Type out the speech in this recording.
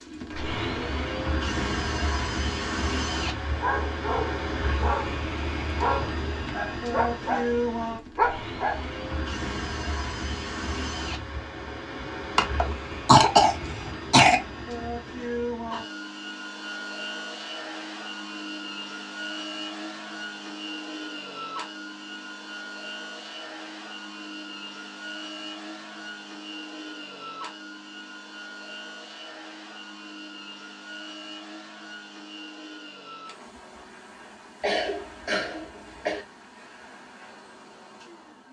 (no speech)